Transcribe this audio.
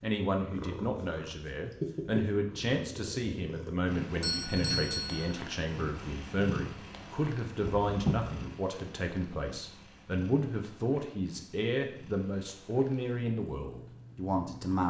Anyone who did not know Javert, and who had chanced to see him at the moment when he penetrated the antechamber of the infirmary, could have divined nothing of what had taken place, and would have thought his air the most ordinary in the world. He wanted to marry